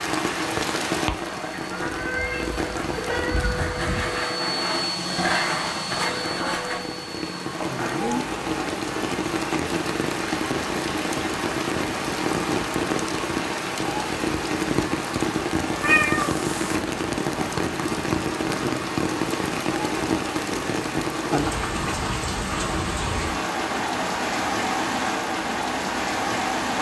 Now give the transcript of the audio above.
(no speech)